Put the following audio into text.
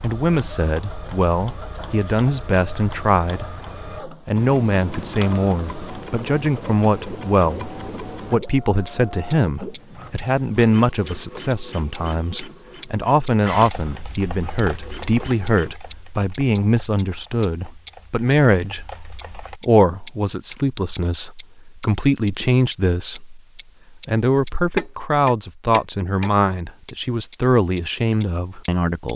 And Wemyss said, well, he had done his best and tried, and no man could say more. But judging from what people had said to him, it hadn't been much of a success sometimes, and often he had been hurt, deeply hurt, by being misunderstood. But marriage, or was it sleeplessness, completely changed this, and there were perfect crowds of thoughts in her mind that she was thoroughly ashamed of. An article